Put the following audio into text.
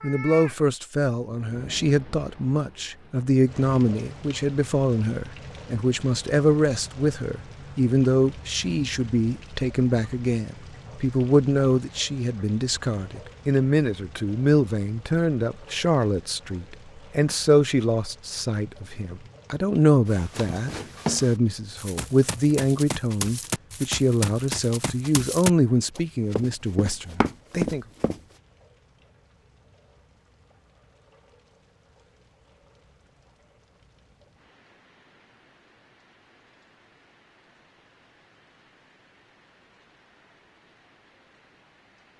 When the blow first fell on her, she had thought much of the ignominy which had befallen her, and which must ever rest with her, even though she should be taken back again. People would know that she had been discarded. In a minute or two, Milvain turned up Charlotte Street, and so she lost sight of him. "I don't know about that," said Mrs. Holt, with the angry tone which she allowed herself to use only when speaking of Mr. Western. "They think..."